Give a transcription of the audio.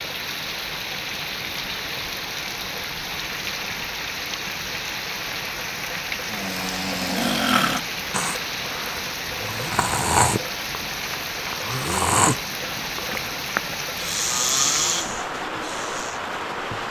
(no speech)